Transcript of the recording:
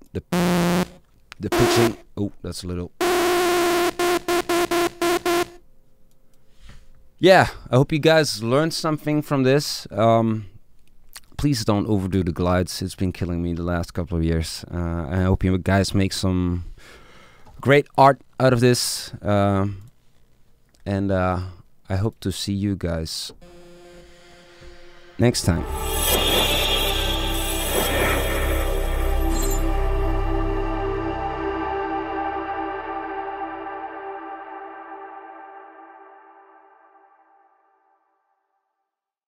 pitching. Oh, that's a little. Yeah, I hope you guys learned something from this. Please don't overdo the glides. It's been killing me the last couple of years. I hope you guys make some great art out of this. And I hope to see you guys next time.